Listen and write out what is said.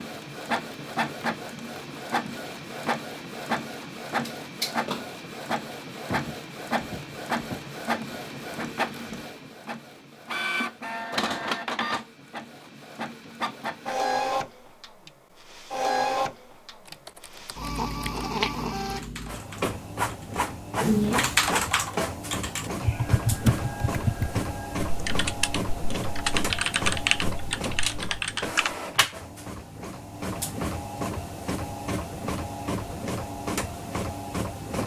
(no speech)